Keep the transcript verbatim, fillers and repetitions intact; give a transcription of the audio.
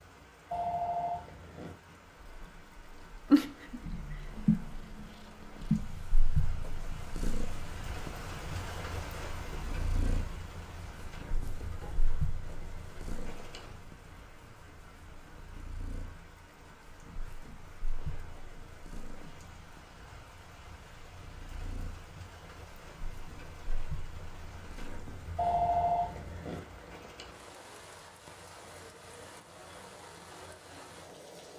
(no speech)